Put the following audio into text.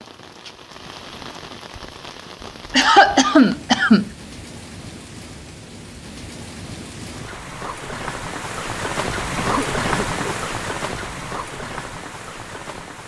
(no speech)